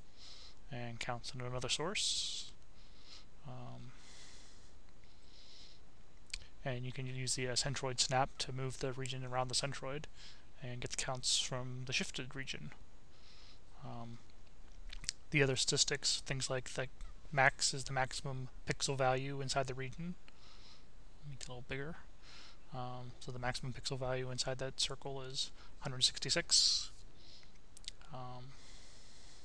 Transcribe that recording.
and counts into another source. And you can use the centroid snap to move the region around the centroid and get the counts from the shifted region. The other statistics, things like the max is the maximum pixel value inside the region. Make it a little bigger. So the maximum pixel value inside that circle is 166.